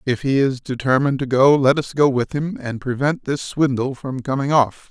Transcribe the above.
If he is determined to go, let us go with him and prevent this swindle from coming off.